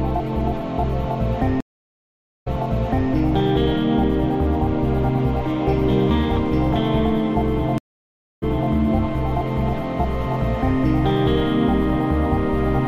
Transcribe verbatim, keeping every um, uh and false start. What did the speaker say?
(no speech)